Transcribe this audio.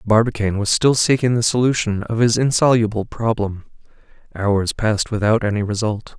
Barbicane was still seeking the solution of his insoluble problem. Hours passed without any result.